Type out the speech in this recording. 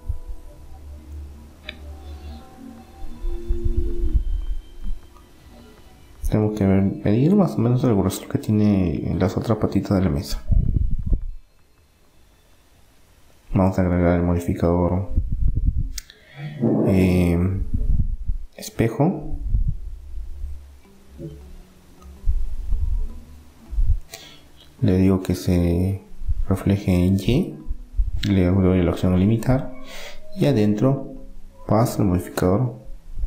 Tenemos que medir más o menos el grosor que tiene las otras patitas de la mesa. Vamos a agregar el modificador espejo. Le digo que se refleje en Y. Le doy la opción limitar. Y adentro paso el modificador